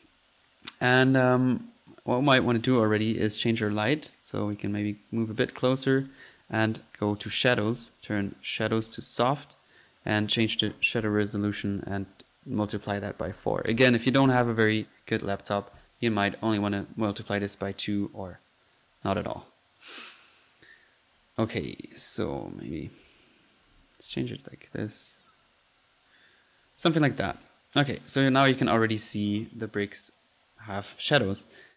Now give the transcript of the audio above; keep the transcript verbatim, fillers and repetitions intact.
And um, what we might want to do already is change our light. So we can maybe move a bit closer and go to shadows, turn shadows to soft, and change the shadow resolution and multiply that by four. Again, if you don't have a very good laptop, you might only want to multiply this by two or not at all. Okay, so maybe let's change it like this. Something like that. Okay, so now you can already see the bricks have shadows.